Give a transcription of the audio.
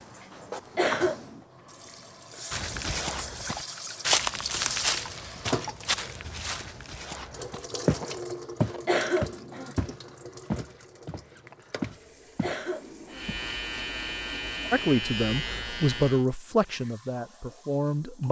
Directly to them was but a reflection of that performed